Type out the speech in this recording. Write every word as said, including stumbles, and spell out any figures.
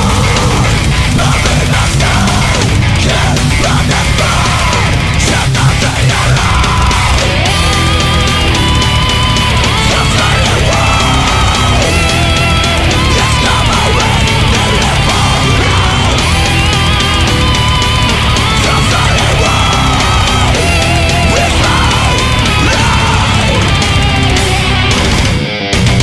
(no speech)